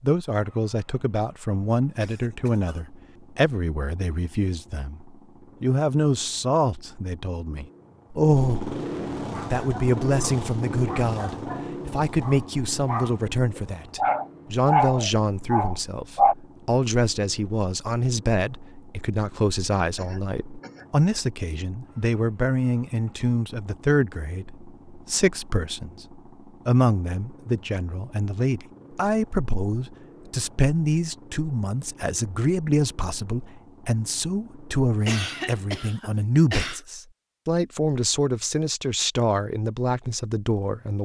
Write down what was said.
Those articles I took about from one editor to another. Everywhere they refused them. "You have no salt," they told me. "Oh, that would be a blessing from the good God. If I could make you some little return for that." Jean Valjean threw himself, all dressed as he was, on his bed, and could not close his eyes all night. On this occasion, they were burying in tombs of the 3rd grade 6 persons, among them the general and the lady. "I propose to spend these 2 months as agreeably as possible, and so to arrange everything on a new basis." Light formed a sort of sinister star in the blackness of the door and the